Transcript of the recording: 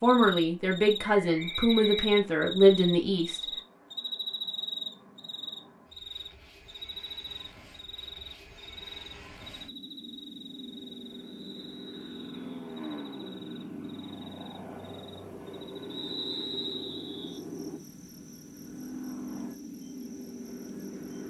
Formerly, their big cousin, Puma the Panther, lived in the east.